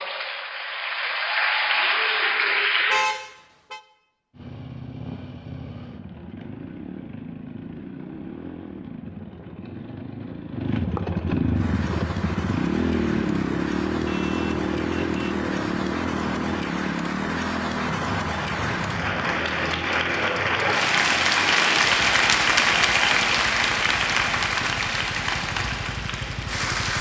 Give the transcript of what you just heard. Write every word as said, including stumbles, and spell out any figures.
(no speech)